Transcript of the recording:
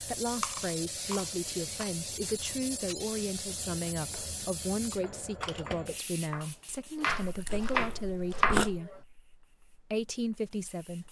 That last phrase, lovely to your friends, is a true though oriental summing up of one great secret of Robert's renown. 2nd Lieutenant of Bengal Artillery to India. 1857.